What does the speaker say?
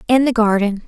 In the garden.